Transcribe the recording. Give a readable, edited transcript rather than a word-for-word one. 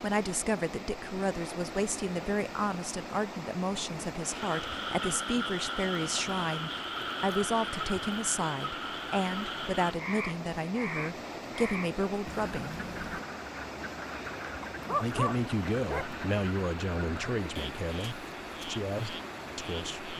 When I discovered that Dick Carruthers was wasting the very honest and ardent emotions of his heart at this feverish fairy's shrine, I resolved to take him aside, and, without admitting that I knew her, give him a verbal drubbing. They can't make you go, now you're a gentleman tradesman, can they? She asked, scorched